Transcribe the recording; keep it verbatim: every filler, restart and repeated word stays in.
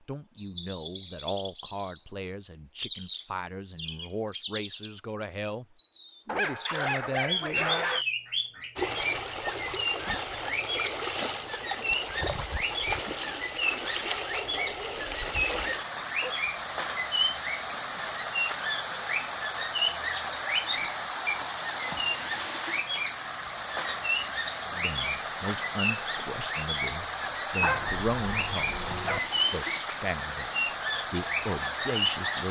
Don't you know that all card players and chicken fighters and horse racers go to hell? Ready, sir, my daddy. Wait now. Most unquestionably, the throne card, the scandal, the audacious